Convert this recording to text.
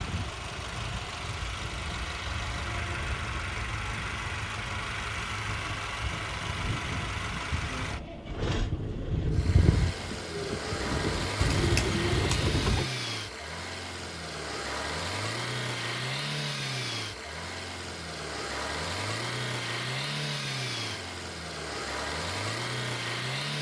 (no speech)